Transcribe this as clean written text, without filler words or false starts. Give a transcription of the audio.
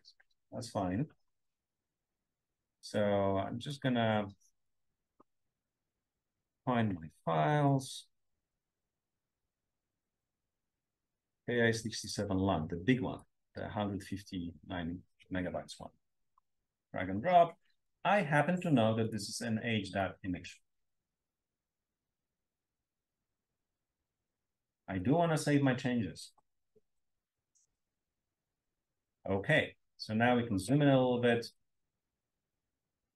That's fine. So I'm just gonna find my files. AI67 LAN, the big one, the 159 megabytes one. Drag and drop. I happen to know that this is an HDAT image. I do want to save my changes. Okay, so now we can zoom in a little bit.